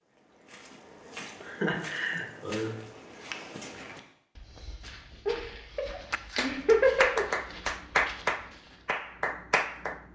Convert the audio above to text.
(no speech)